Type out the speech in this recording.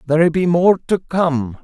There will be more to come.